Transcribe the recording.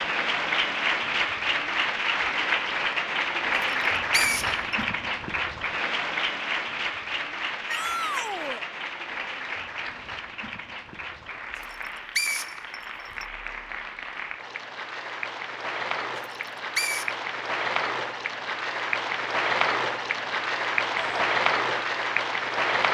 (no speech)